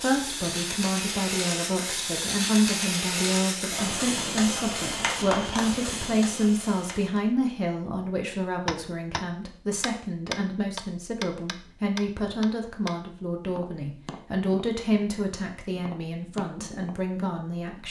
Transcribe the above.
First body commanded by the Earl of Oxford, and under him by the Earls of Essex and Suffolk, were appointed to place themselves behind the hill on which the rebels were encamped. The second, and most considerable, Henry put under the command of Lord Daubeney, and ordered him to attack the enemy in front and bring on the action.